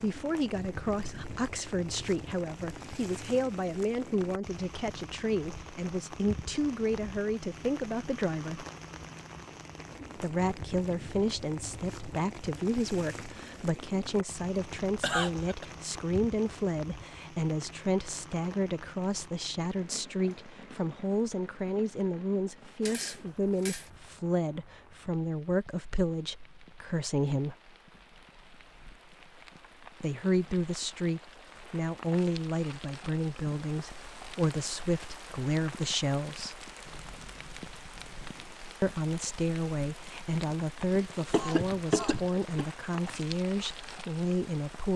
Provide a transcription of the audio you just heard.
Before he got across Oxford Street, however, he was hailed by a man who wanted to catch a train and was in too great a hurry to think about the driver. The rat killer finished and stepped back to view his work, but catching sight of Trent's bayonet, screamed and fled, and as Trent staggered across the shattered street, from holes and crannies in the ruins, fierce women fled from their work of pillage, cursing him. They hurried through the street, now only lighted by burning buildings or the swift glare of the shells. On the stairway, and on the third the floor was torn and the concierge lay in a pool